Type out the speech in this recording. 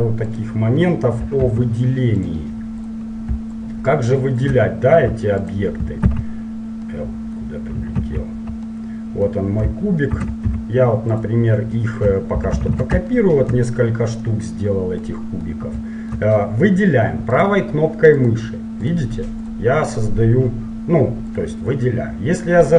таких моментов о выделении. Как же выделять, да, эти объекты? Куда ты улетел? Вот он, мой кубик. Я вот, например, их пока что покопирую. Вот несколько штук сделал этих кубиков. Выделяем правой кнопкой мыши. Видите? Я создаю, ну, то есть выделяю. Если я